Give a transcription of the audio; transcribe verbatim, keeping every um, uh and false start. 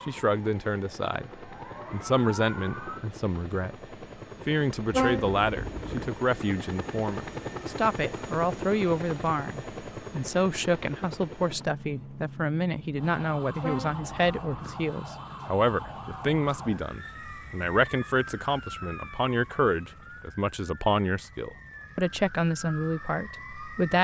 She shrugged and turned aside, in some resentment and some regret. Fearing to betray the latter, she took refuge in the former. "Stop it, or I'll throw you over the barn," and so shook and hustled poor Stuffy that for a minute he did not know whether he was on his head or his heels. However, the thing must be done, and I reckon for its accomplishment upon your courage as much as upon your skill. But a check on this unruly part. With that